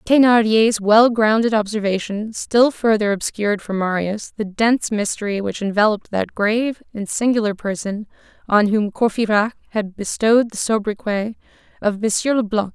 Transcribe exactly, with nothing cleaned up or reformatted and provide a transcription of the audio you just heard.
Thénardier's well-grounded observation still further obscured for Marius the dense mystery which enveloped that grave and singular person on whom Courfeyrac had bestowed the sobriquet of Monsieur Leblanc.